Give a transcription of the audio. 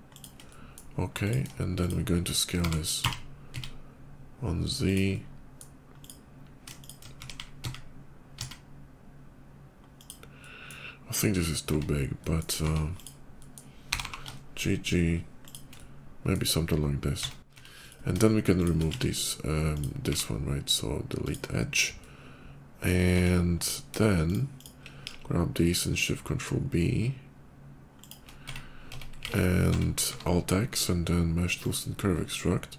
Okay, and then we're going to scale this on Z. I think this is too big, but GG, maybe something like this. And then we can remove this one, right? So delete edge, and then grab these and Shift Control B and Alt X, and then Mesh Tools and Curve Extract.